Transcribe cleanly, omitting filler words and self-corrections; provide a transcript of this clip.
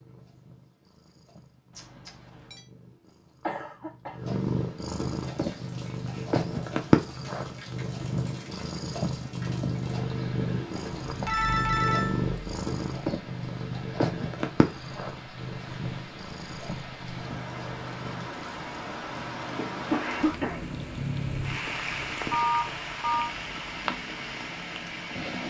(no speech)